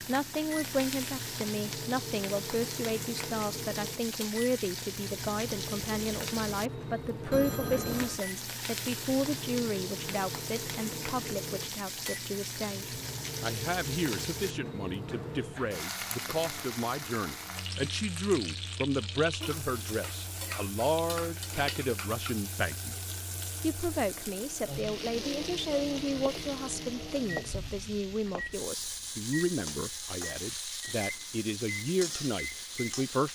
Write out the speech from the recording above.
Nothing will bring him back to me, nothing will persuade these stars that I think him worthy to be the guide and companion of my life, but the proof of his innocence, that before the jury which doubts it, and the public which doubts it to this day. I have here sufficient money to defray the cost of my journey. And she drew from the breast of her dress a large packet of Russian banknotes. You provoke me, said the old lady, into showing you what your husband thinks of this new whim of yours. Do you remember, I added, that it is a year tonight since we first